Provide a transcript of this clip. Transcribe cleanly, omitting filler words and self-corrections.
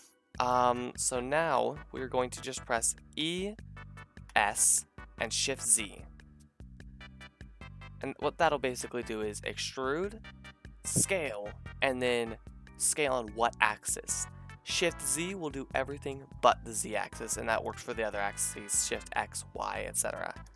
So now we're going to just press E, S, and Shift Z. And what that'll basically do is extrude, scale, and then scale on what axis. Shift Z will do everything but the Z axis, and that works for the other axes, Shift X, Y, etc.